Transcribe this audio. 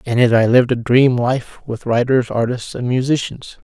In it, I lived a dream life with writers, artists, and musicians.